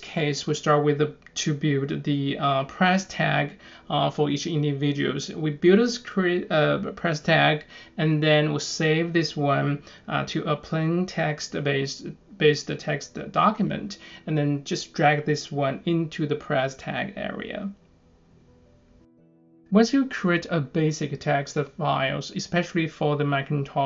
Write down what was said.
case, we start with to build the price tag for each individuals. We build a price tag, and then we'll save this one to a plain text-based text document, and then just drag this one into the price tag area. Once you create a basic text files, especially for the Macintosh